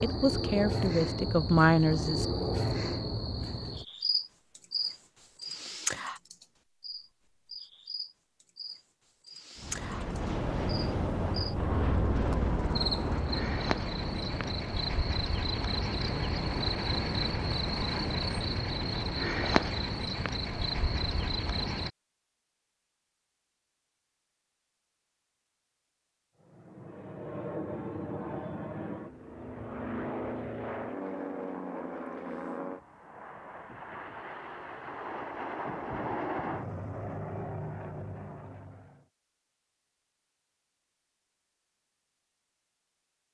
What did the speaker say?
It was characteristic of miners.